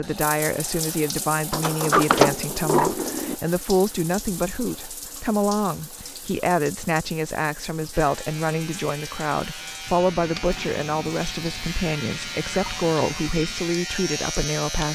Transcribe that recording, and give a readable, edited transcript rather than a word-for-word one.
the dyer as soon as he had divined the meaning of the advancing tumult, and the fools do nothing but hoot. Come along, he added, snatching his axe from his belt and running to join the crowd, followed by the butcher and all the rest of his companions, except Gorl, who hastily retreated up a narrow passage.